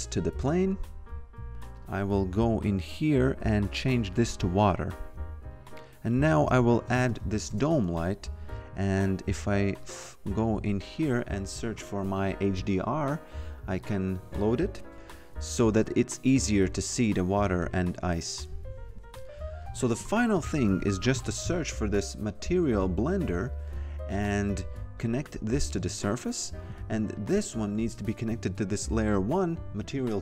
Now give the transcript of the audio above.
to the plane. I will go in here and change this to water. And now I will add this dome light, and if I go in here and search for my HDR, I can load it so that it's easier to see the water and ice. So the final thing is just to search for this material blender and connect this to the surface, and this one needs to be connected to this layer 1 material